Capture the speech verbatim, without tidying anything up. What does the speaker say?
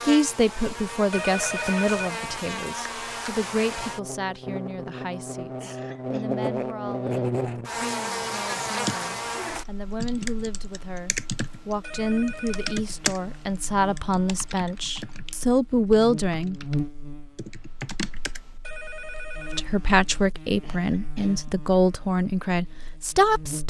These they put before the guests at the middle of the tables, for the great people sat here near the high seats, and the men were all in, and the women who lived with her walked in through the east door and sat upon this bench. So bewildering. Her patchwork apron into the gold horn and cried, "Stop, stop!"